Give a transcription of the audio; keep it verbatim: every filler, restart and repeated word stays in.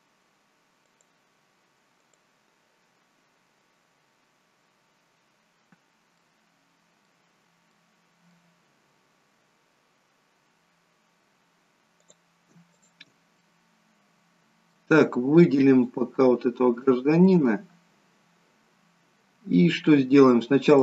Так, выделим пока вот этого гражданина. И что сделаем? Сначала